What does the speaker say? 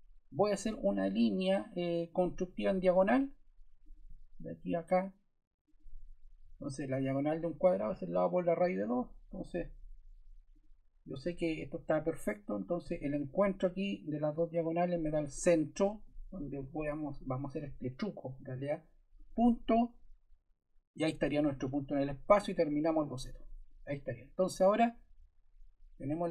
voy a hacer una línea constructiva en diagonal de aquí a acá. Entonces la diagonal de un cuadrado es el lado por la raíz de 2. Entonces yo sé que esto está perfecto. Entonces el encuentro aquí de las dos diagonales me da el centro, donde vamos a hacer este truco en realidad. Punto, y ahí estaría nuestro punto en el espacio y terminamos el boceto. Ahí estaría. Entonces ahora tenemos